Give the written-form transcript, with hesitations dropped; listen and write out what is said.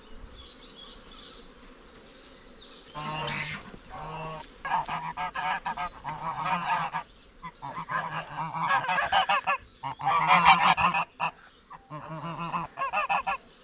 (no speech)